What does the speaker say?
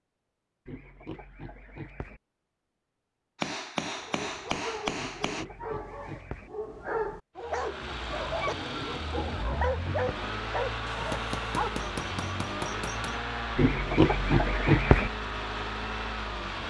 (no speech)